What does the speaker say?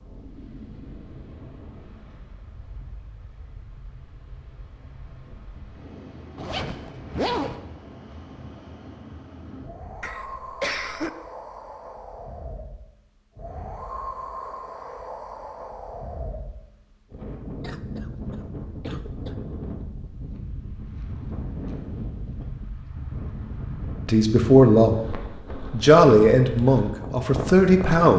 Before long, Jolly and Monk offer £30